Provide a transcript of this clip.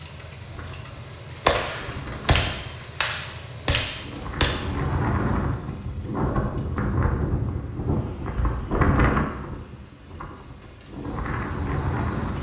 (no speech)